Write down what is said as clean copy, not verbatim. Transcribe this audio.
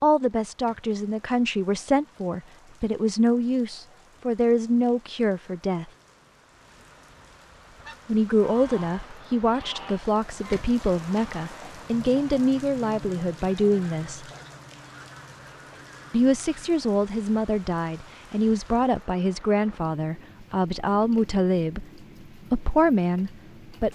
All the best doctors in the country were sent for, but it was no use, for there is no cure for death. When he grew old enough, he watched the flocks of the people of Mecca and gained a meager livelihood by doing this. When he was 6 years old, his mother died, and he was brought up by his grandfather, Abd al-Muttalib, a poor man, but